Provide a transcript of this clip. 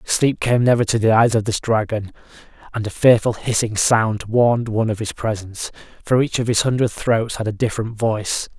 Sleep came never to the eyes of this dragon, and a fearful hissing sound warned one of his presence, for each of his 100 throats had a different voice.